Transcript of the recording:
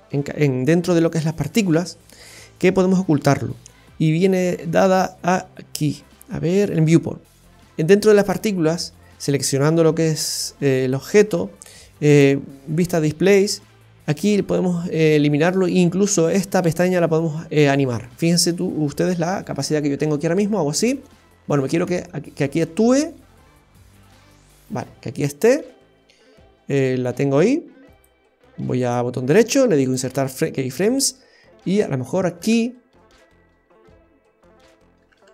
dentro de lo que es las partículas, que podemos ocultarlo. Y viene dada aquí, a ver, en Viewport. Dentro de las partículas, seleccionando lo que es el objeto, vista displays, aquí podemos eliminarlo, e incluso esta pestaña la podemos animar. Fíjense ustedes la capacidad que yo tengo aquí ahora mismo, hago así. Bueno, me quiero que aquí actúe. Vale, que aquí esté. La tengo ahí. Voy a botón derecho, le digo insertar keyframes. Y a lo mejor aquí